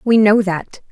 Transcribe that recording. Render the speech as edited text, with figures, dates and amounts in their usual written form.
We know that.